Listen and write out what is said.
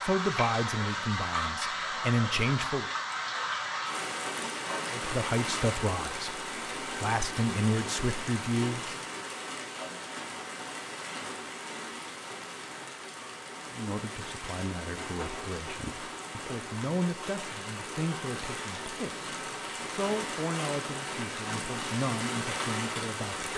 Fold divides and weaken bonds, and in changeful to the heights doth rise, last in inward swift review. In order to supply matter for respiration, for no necessity in the things that are taking place, so foreknowledge of the future imports none into things that are about to